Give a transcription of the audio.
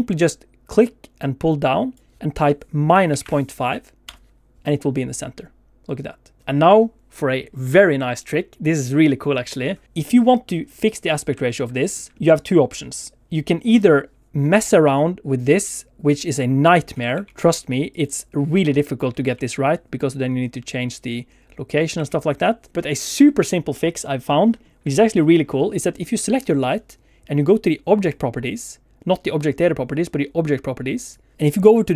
Simply just click and pull down and type -0.5 and it will be in the center. Look at that. And now for a very nice trick. This is really cool actually. If you want to fix the aspect ratio of this, you have two options. You can either mess around with this, which is a nightmare. Trust me, it's really difficult to get this right because then you need to change the location and stuff like that. But a super simple fix I've found, which is actually really cool, is that if you select your light and you go to the object properties, not the object data properties, but the object properties, and if you go over to